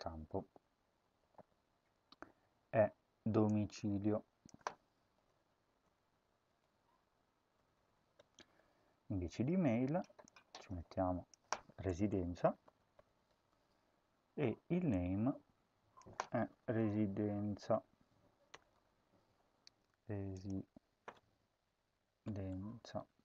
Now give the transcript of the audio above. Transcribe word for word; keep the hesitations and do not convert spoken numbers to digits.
campo è domicilio. Invece di mail ci mettiamo residenza e il name è residenza residenza